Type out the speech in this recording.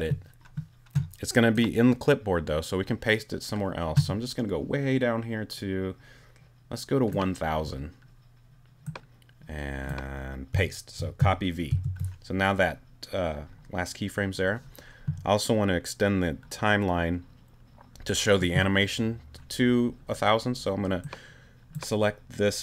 it. It's going to be in the clipboard though, so we can paste it somewhere else. So I'm just going to go way down here to, let's go to 1000 and paste. So copy V. So now that last keyframe's there. I also want to extend the timeline to show the animation to 1000. So I'm going to select this